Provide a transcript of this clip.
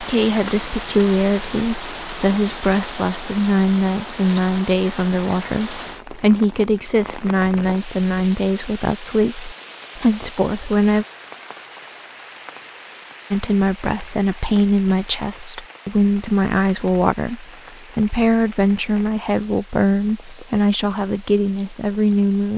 Kay had this peculiarity that his breath lasted 9 nights and 9 days underwater, and he could exist 9 nights and 9 days without sleep. Henceforth, whenever in my breath and a pain in my chest, the wind to my eyes will water, and peradventure my head will burn, and I shall have a giddiness every new moon.